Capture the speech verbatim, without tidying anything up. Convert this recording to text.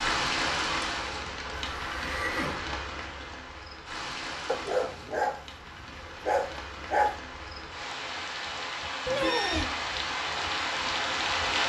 (no speech)